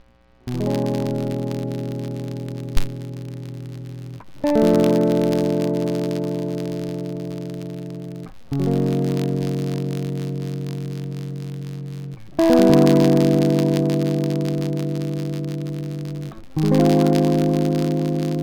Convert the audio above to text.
(no speech)